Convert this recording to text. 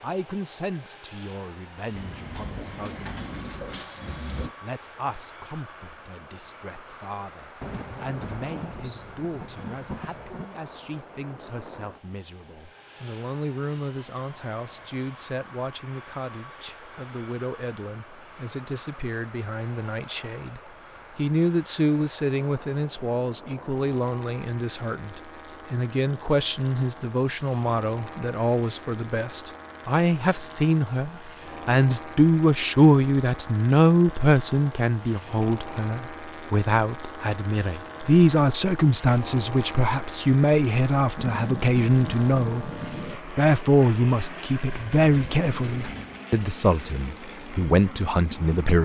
I consent to your revenge upon the Sultan. Let us comfort a distressed father, and make his daughter as happy as she thinks herself miserable." In the lonely room of his aunt's house, Jude sat watching the cottage of the widow Edlin as it disappeared behind the night shade. He knew that Sue was sitting within its walls equally lonely and disheartened, and again questioned his devotional motto that all was for the best. "I have seen her, and do assure you that no person can behold her without admiration. These are circumstances which perhaps you may hereafter have occasion to know. Therefore you must keep it very carefully," said the Sultan, who went to hunt near the pyramid.